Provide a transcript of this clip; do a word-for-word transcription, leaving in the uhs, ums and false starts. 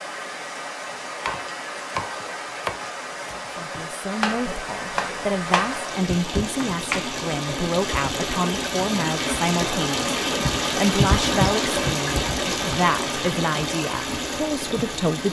So mirthful that a vast and enthusiastic grin broke out upon the four mouths simultaneously, and Blashbell exclaimed, "That is an idea. Horace would have told the